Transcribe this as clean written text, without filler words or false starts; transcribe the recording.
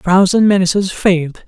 Browser managers failed.